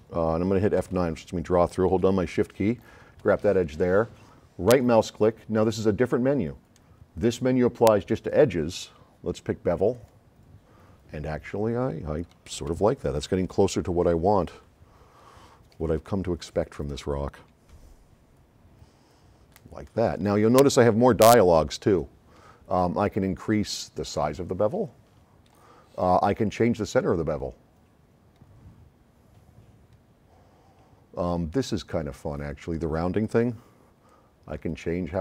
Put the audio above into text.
and I'm going to hit F9, which means draw through, hold down my Shift key, grab that edge there, right mouse click. Now this is a different menu. This menu applies just to edges. Let's pick bevel. And actually, I sort of like that. That's getting closer to what I want, what I've come to expect from this rock. Like that. Now you'll notice I have more dialogues too. I can increase the size of the bevel. I can change the center of the bevel. This is kind of fun actually, the rounding thing. I can change how